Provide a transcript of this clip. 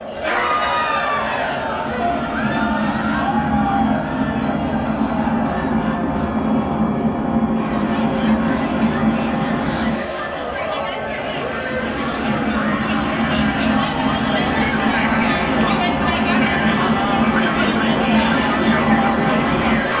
(no speech)